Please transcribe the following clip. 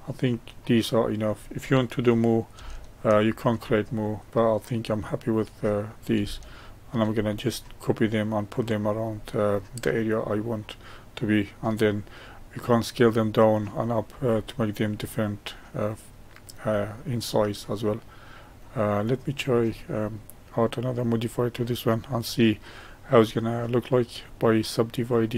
I think these are enough. If you want to do more, you can create more, but I think I'm happy with these, and I'm gonna just copy them and put them around the area I want to be, and then we can scale them down and up to make them different in size as well. Let me try out another modifier to this one and see how it's gonna look like by subdividing